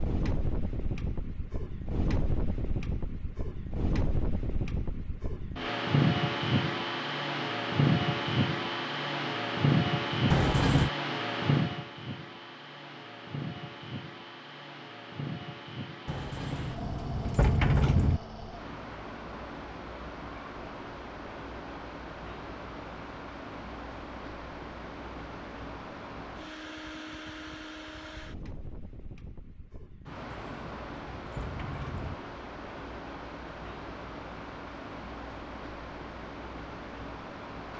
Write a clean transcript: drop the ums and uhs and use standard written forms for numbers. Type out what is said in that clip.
(no speech)